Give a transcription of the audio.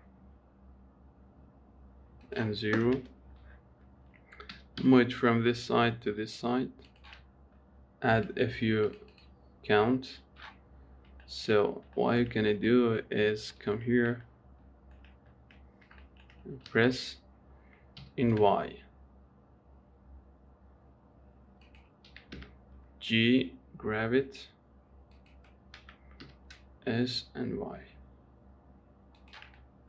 and 0. Merge from this side to this side. Add a few count. So what you're gonna do is come here and press in Y, G, grab it, S and Y.